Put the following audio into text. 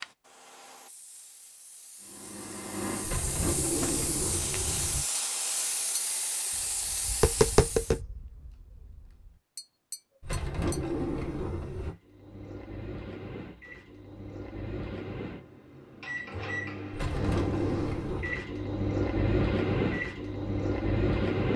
(no speech)